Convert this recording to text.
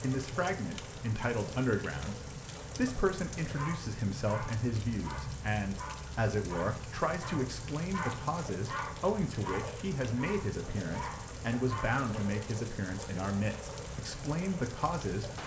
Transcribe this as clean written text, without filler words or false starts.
In this fragment, entitled Underground, this person introduces himself and his views, and, as it were, tries to explain the causes owing to which he has made his appearance and was bound to make his appearance in our midst. Explain the causes